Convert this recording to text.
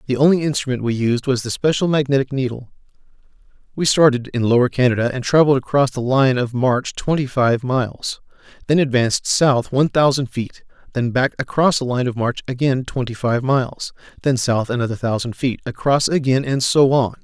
The only instrument we used was the special magnetic needle. We started in Lower Canada and traveled across the line of march 25 miles, then advanced south 1,000 feet, then back across the line of march again 25 miles, then south another 1,000 feet, across again, and so on.